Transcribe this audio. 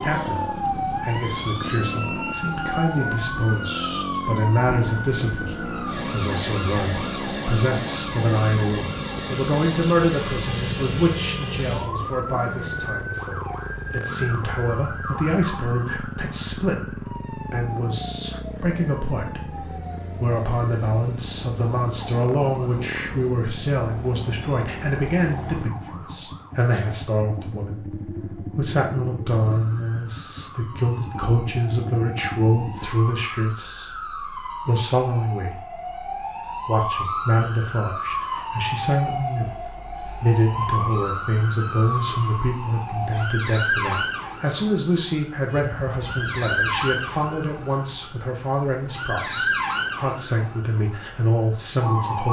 Captain Angus McPherson seemed kindly disposed, but in matters of discipline, as I soon learned, possessed of an iron will. They were going to murder the prisoners with which the jails were by this time full. It seemed, however, that the iceberg had split and was breaking apart, whereupon the balance of the monster along which we were sailing was destroyed, and it began dipping for us. And the half-starved woman, who sat and looked on as the gilded coaches of the rich rolled through the streets, was solemnly waiting, watching Madame Defarge as she silently knitted into her work names of those whom the people had condemned to death without. As soon as Lucy had read her husband's letter, she had followed at once with her father and Miss Pross. Heart sank within me, and all semblance of hope